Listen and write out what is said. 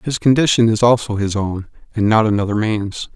His condition is also his own, and not another man's.